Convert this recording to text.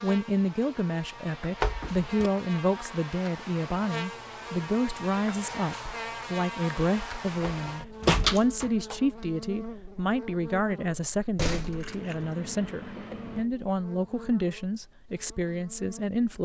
When in the Gilgamesh epic the hero invokes the dead Eabani, the ghost rises up like a breath of wind. One city's chief deity might be regarded as a secondary deity at another center, dependent on local conditions, experiences, and influences.